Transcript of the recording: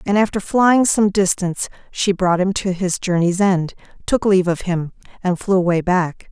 And after flying some distance, she brought him to his journey's end, took leave of him, and flew away back.